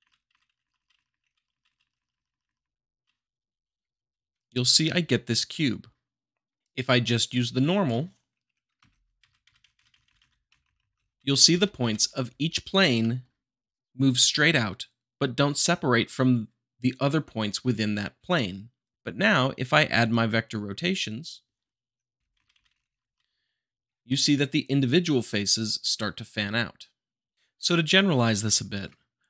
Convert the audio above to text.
you'll see I get this cube. If I just use the normal, you'll see the points of each plane move straight out, but don't separate from the other points within that plane. But now, if I add my vector rotations, you see that the individual faces start to fan out. So to generalize this a bit,